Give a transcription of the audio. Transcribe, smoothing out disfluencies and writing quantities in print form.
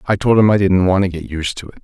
I told him I didn't want to get used to it.